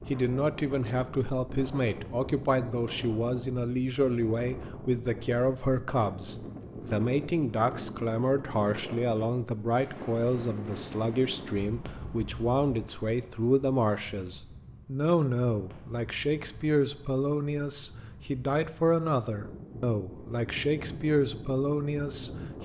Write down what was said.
He did not even have to help his mate, occupied though she was in a leisurely way with the care of her cubs. The mating ducks clamored harshly along the bright coils of the sluggish stream which wound its way through the marshes. No, no, like Shakespeare's Polonius, he died for another. No, like Shakespeare's Polonius,